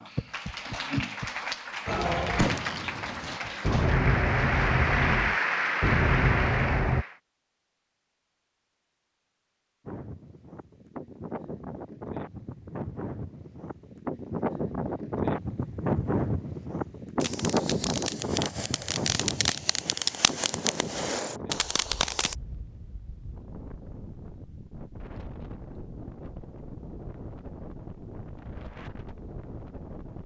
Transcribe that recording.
(no speech)